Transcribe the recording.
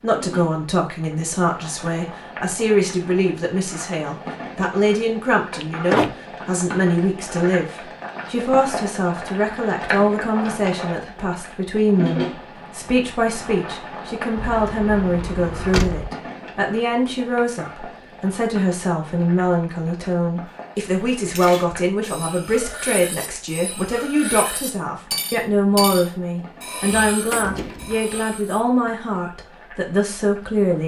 Not to go on talking in this heartless way, I seriously believe that Mrs. Hale, that lady in Crampton, you know, hasn't many weeks to live. She forced herself to recollect all the conversation that had passed between them. Speech by speech, she compelled her memory to go through with it. At the end she rose up and said to herself in a melancholy tone, "If the wheat is well got in, we shall have a brisk trade next year, whatever you doctors have. Yet no more of me, and I am glad, yea glad with all my heart, that thus so clearly